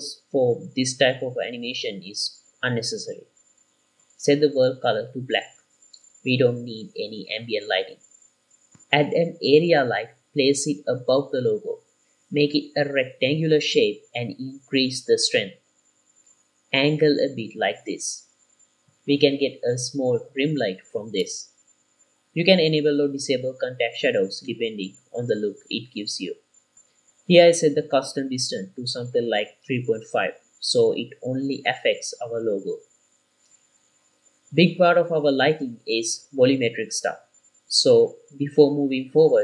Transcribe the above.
for this type of animation is unnecessary. Set the world color to black. We don't need any ambient lighting. Add an area light, place it above the logo. Make it a rectangular shape and increase the strength. Angle a bit like this. We can get a small rim light from this. You can enable or disable contact shadows depending on the look it gives you. Here I set the custom distance to something like 3.5, so it only affects our logo. Big part of our lighting is volumetric stuff. So before moving forward,